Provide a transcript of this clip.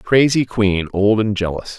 Crazy Queen, Old and Jealous.